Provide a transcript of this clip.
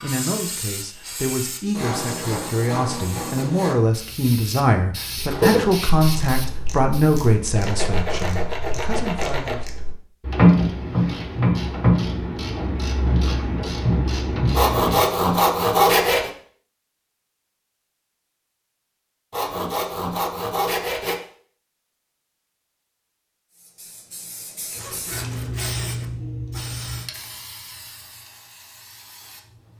In Hinault's case, there was eager sexual curiosity and a more or less keen desire, but actual contact brought no great satisfaction. Cousin Flanders...